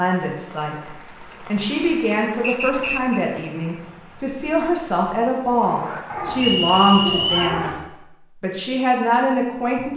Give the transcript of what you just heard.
Splendid sight, and she began for the first time that evening to feel herself at a ball. She longed to dance, but she had not an acquaintance